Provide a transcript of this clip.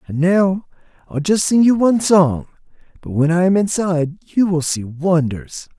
And now, I'll just sing you one song, but when I am inside, you will see wonders.